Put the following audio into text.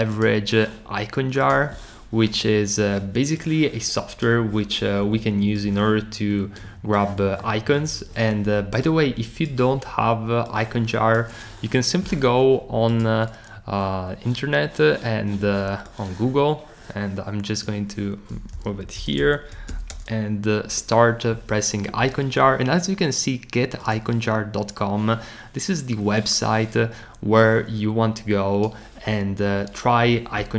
average icon jar, which is basically a software which we can use in order to grab icons. And by the way, if you don't have icon jar, you can simply go on internet and on Google, and I'm just going to move it here and start pressing icon jar. And as you can see, geticonjar.com, this is the website where you want to go and try icon